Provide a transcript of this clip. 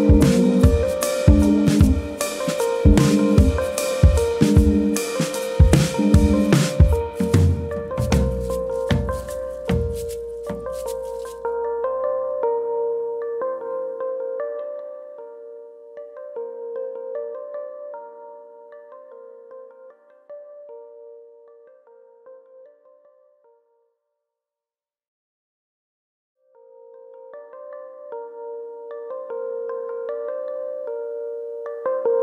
(no speech)